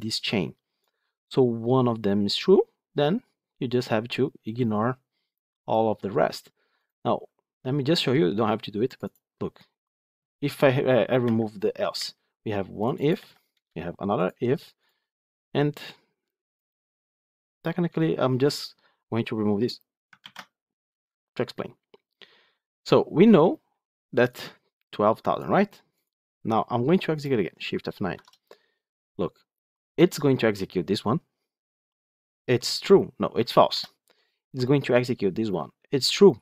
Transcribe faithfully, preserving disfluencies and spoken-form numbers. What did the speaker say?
this chain. So one of them is true, then you just have to ignore all of the rest. Now, let me just show you. You don't have to do it, but look. If I, uh, I remove the else, we have one if, we have another if, and technically I'm just going to remove this to explain. So we know that twelve thousand, right? Now I'm going to execute again, Shift F nine. Look, it's going to execute this one. It's true. No, it's false. It's going to execute this one. It's true.